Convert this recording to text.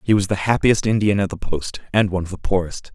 He was the happiest Indian at the post, and one of the poorest.